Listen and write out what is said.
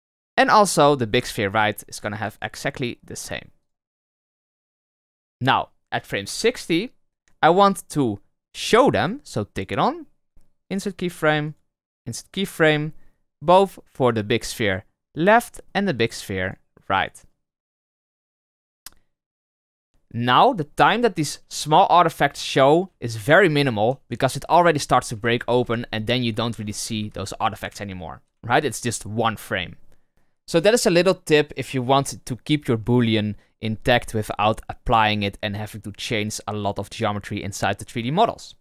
And also the big sphere right is going to have exactly the same. Now, at frame 60, I want to show them, so tick it on, insert keyframe, both for the big sphere left and the big sphere right. Now, the time that these small artifacts show is very minimal because it already starts to break open and then you don't really see those artifacts anymore, right? It's just one frame. So that is a little tip if you want to keep your Boolean intact without applying it and having to change a lot of geometry inside the 3D models.